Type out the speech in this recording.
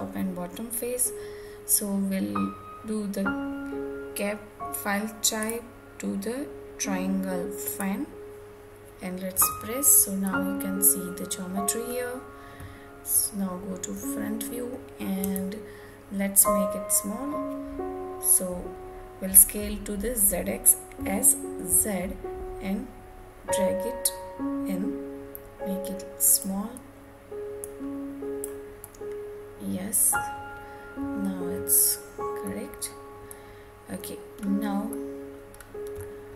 top and bottom face. So we'll do the cap file type to the triangle fan, and let's press. So now you can see the geometry here. So now go to front view and let's make it small. So we'll scale to the ZX as Z and drag it in, make it small. Yes, now it's correct. Okay, now